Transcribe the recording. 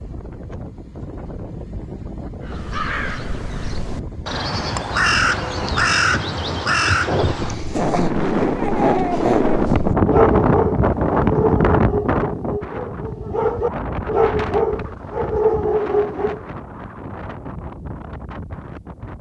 (no speech)